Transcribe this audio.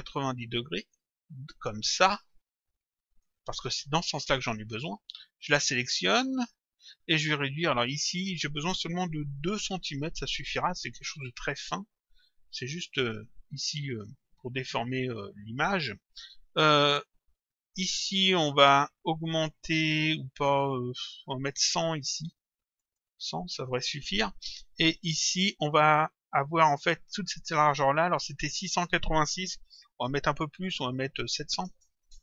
90 degrés, comme ça, parce que c'est dans ce sens-là que j'en ai besoin. Je la sélectionne, et je vais réduire. Alors ici, j'ai besoin seulement de 2 cm, ça suffira, c'est quelque chose de très fin. C'est juste ici pour déformer l'image. Ici, on va augmenter, ou pas, on va mettre 100 ici. 100, ça devrait suffire. Et ici, on va avoir en fait toute cette largeur-là. Alors c'était 686, on va mettre un peu plus, on va mettre 700.